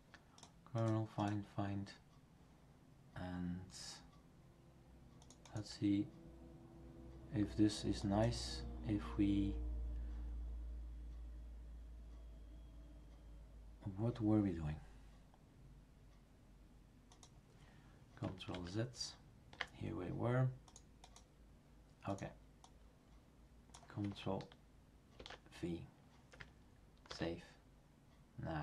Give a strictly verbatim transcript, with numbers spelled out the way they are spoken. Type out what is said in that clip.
kernel find find, and let's see if this is nice. If we, what were we doing? Control Z, here we were. Okay, Control V, save. Now